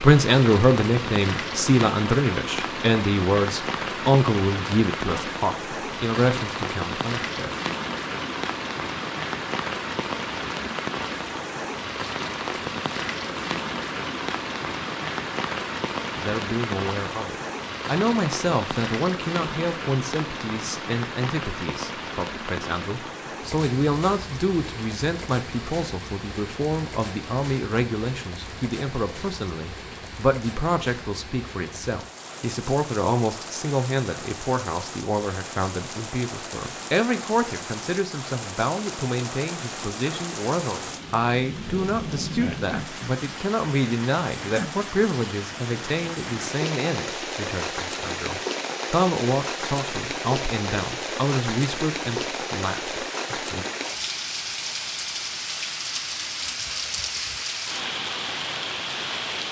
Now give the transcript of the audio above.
Prince Andrew heard the nickname Sila Andrinovic and the words "Uncle will givetvis ha" in reference to Count Ankersjö. There being aware of it. I know myself that one cannot help one's sympathies and antipathies, thought Prince Andrew, so it will not do to resent my proposal for the reform of the army regulations to the Emperor personally, but the project will speak for itself. He supported almost single-handed a poorhouse the order had founded in Petersburg. Every courtier considers himself bound to maintain his position worthily. I do not dispute that, but it cannot be denied that poor privileges have attained the same end, returned Prince Andrew. Tom walked softly up and down. Others whispered and laughed.